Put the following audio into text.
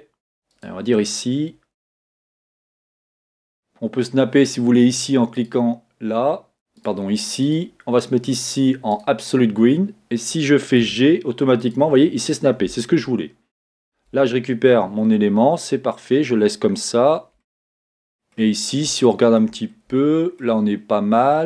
on va dire ici. On peut snapper si vous voulez ici en cliquant là. Pardon, ici. On va se mettre ici en Absolute Green. Et si je fais G, automatiquement, vous voyez, il s'est snappé. C'est ce que je voulais. Là, je récupère mon élément. C'est parfait. Je laisse comme ça. Et ici, si on regarde un petit peu, là, on est pas mal.